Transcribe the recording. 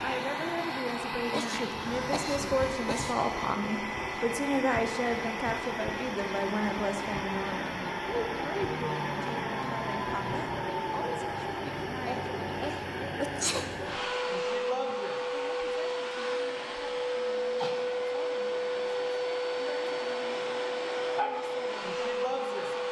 I never heard of you as a brave man. May this misfortune must fall upon me. But sooner that I should have been captured by you than by one of blessed family honor.